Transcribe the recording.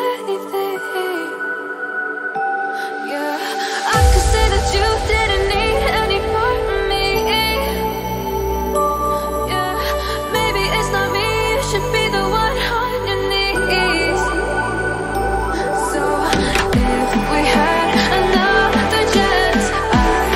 (no speech)